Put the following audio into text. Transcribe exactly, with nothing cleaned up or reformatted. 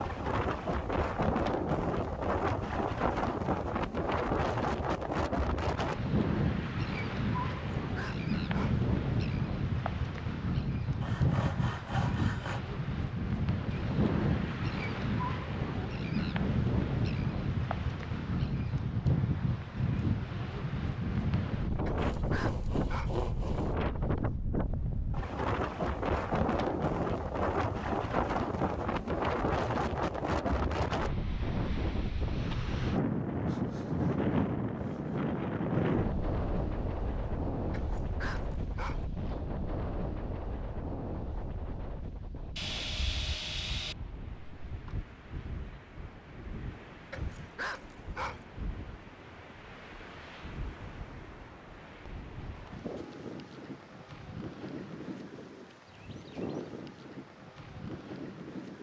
(no speech)